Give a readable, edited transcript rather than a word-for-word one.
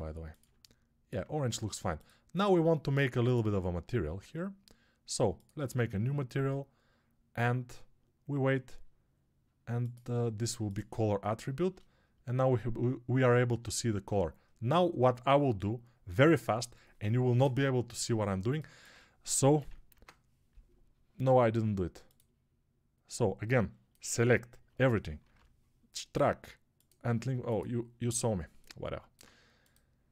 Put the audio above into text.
by the way. Yeah, orange looks fine. Now we want to make a little bit of a material here. So let's make a new material and we wait, and this will be color attribute. And now we are able to see the color. Now what I will do very fast, and you will not be able to see what I'm doing. So, no, I didn't do it. So again, select everything, track and link. Oh, you saw me, whatever.